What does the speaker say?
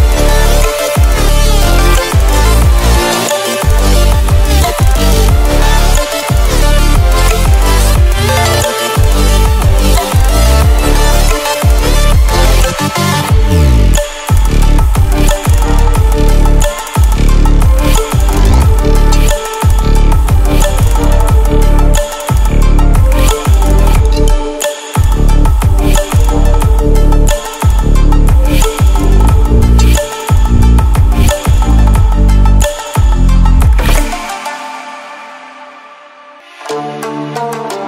(no speech)